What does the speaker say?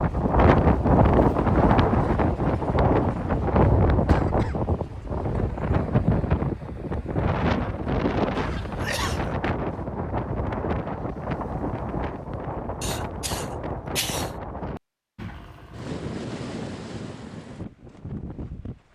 (no speech)